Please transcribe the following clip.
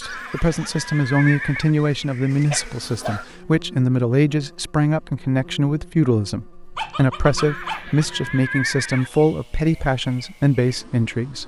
The present system is only a continuation of the municipal system, which, in the Middle Ages, sprang up in connection with feudalism, an oppressive, mischief-making system full of petty passions and base intrigues.